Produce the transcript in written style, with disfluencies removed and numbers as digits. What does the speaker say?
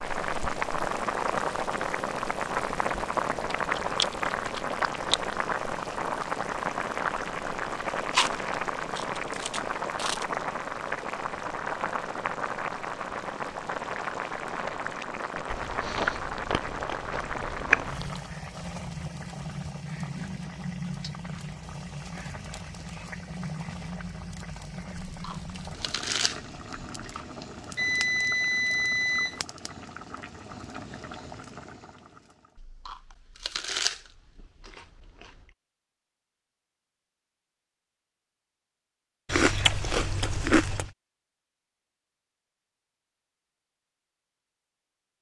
(no speech)